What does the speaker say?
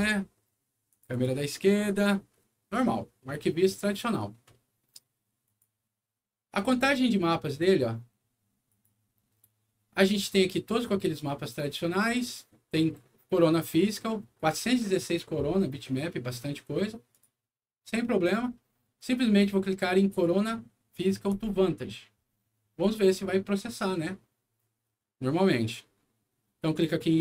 né? Câmera da esquerda, normal, um arquivista tradicional. A contagem de mapas dele, ó. A gente tem aqui todos com aqueles mapas tradicionais. Tem Corona Physical, 416 Corona, bitmap, bastante coisa. Sem problema. Simplesmente vou clicar em Corona Physical to Vantage. Vamos ver se vai processar, né? Normalmente. Então clica aqui